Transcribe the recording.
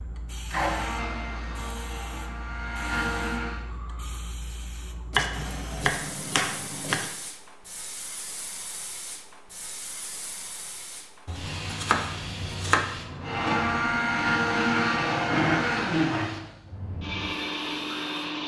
(no speech)